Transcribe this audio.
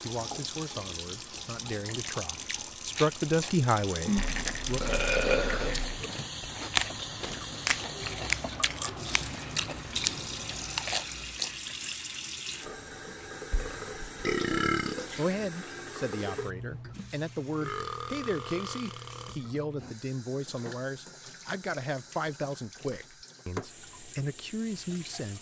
He walked his horse onward, not daring to trot, struck the dusty highway, "Go ahead," said the operator, and at the word, "Hey there, Casey," he yelled at the dim voice on the wires, "I've got to have 5,000 quick." And a curious new scent